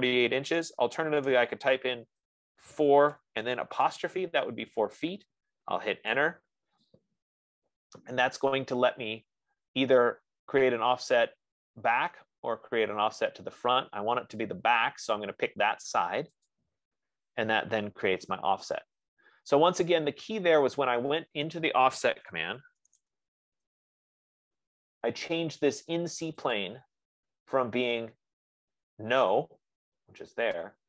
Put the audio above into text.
48 inches. Alternatively, I could type in 4 and then apostrophe. That would be 4 feet. I'll hit enter. And that's going to let me either create an offset back or create an offset to the front. I want it to be the back, so I'm going to pick that side. And that then creates my offset. So once again, the key there was when I went into the offset command, I changed this in C plane from being no, which is there,